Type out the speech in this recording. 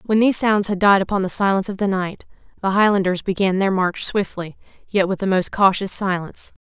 When these sounds had died upon the silence of the night, the Highlanders began their march swiftly, yet with the most cautious silence.